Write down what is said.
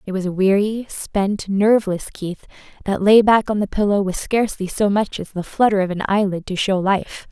It was a weary, spent, nerveless Keith that lay back on the pillow with scarcely so much as the flutter of an eyelid to show life.